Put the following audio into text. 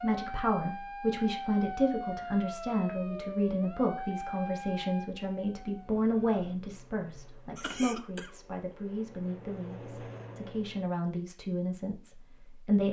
magic power, which we should find it difficult to understand were we to read in a book these conversations which are made to be borne away and dispersed like smoke wreaths by the breeze beneath the leaves. Around these two innocents, and they